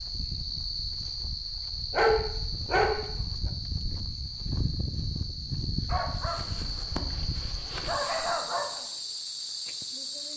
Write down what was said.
(no speech)